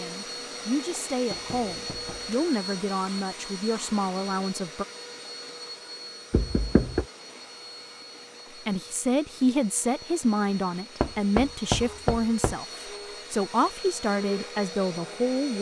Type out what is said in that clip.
You just stay at home. You'll never get on much with your small allowance of And he said he had set his mind on it and meant to shift for himself. So off he started as though the whole